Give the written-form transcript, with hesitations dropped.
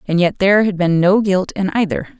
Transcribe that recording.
and yet there had been no guilt in either.